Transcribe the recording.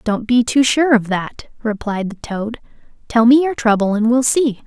"Don't be too sure of that," replied the toad. "Tell me your trouble and we'll see."